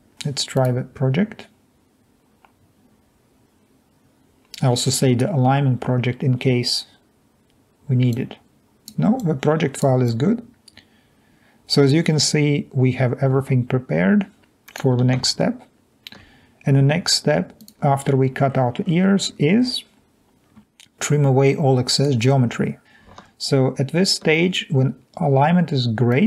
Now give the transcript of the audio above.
Let's try the project. I also say the alignment project in case we need it. No, the project file is good. So as you can see, we have everything prepared for the next step. And the next step after we cut out the ears is trim away all excess geometry. So at this stage, when alignment is great,